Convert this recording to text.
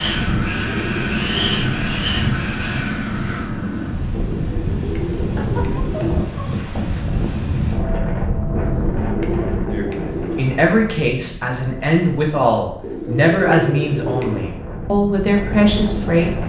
In every case, as an end withal, never as means only. With their precious freight,